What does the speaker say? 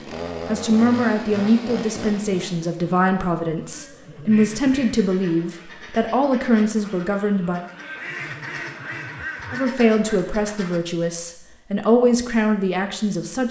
as to murmur at the unequal dispensations of divine providence, and was tempted to believe that all occurrences were governed by never failed to oppress the virtuous, and always crowned the actions of such